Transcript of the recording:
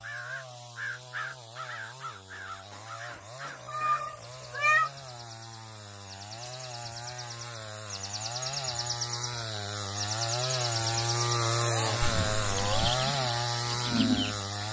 (no speech)